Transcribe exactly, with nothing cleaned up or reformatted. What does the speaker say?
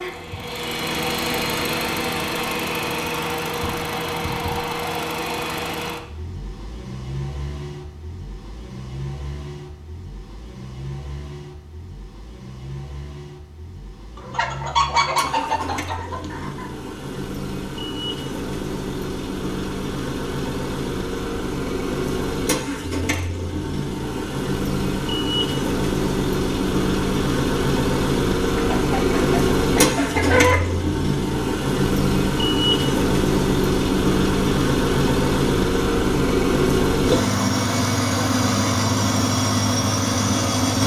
(no speech)